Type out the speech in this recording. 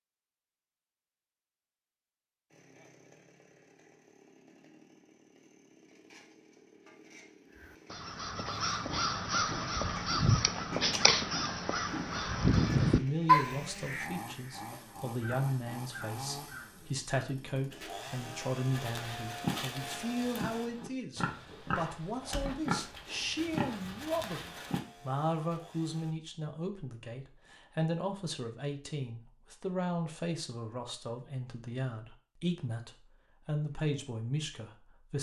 Lost old features of the young man's face, his tattered coat and the trodden down boot. I can feel how it is. But what's all this? Sheer robbery! Marfa Kuzminichna opened the gate, and an officer of 18, with the round face of a Rostov, entered the yard. Ignat and the page boy Mishka